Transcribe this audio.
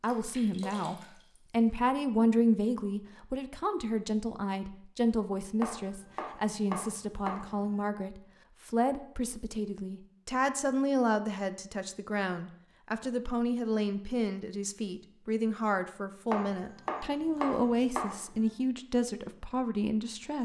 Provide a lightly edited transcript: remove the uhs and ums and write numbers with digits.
I will see him now." And Patty, wondering vaguely what had come to her gentle-eyed, gentle-voiced mistress, as she insisted upon calling Margaret, fled precipitately. Tad suddenly allowed the head to touch the ground, after the pony had lain pinned at his feet, breathing hard for a full minute. Tiny little oasis in a huge desert of poverty and distress.